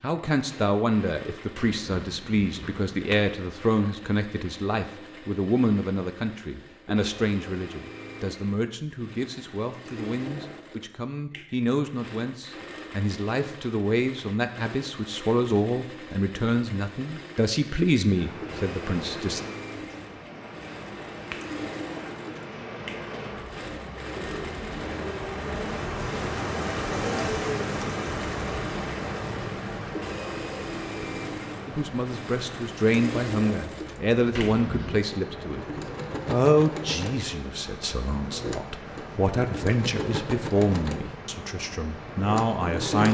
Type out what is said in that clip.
How canst thou wonder if the priests are displeased because the heir to the throne has connected his life with a woman of another country and a strange religion? Does the merchant who gives his wealth to the winds, which come he knows not whence, and his life to the waves on that abyss which swallows all and returns nothing? Does he please me? Said the prince to whose mother's breast was drained by hunger, ere the little one could place lips to it. "Oh, jesu," said Sir Lancelot, "what adventure is befallen me, Sir Tristram? Now I assign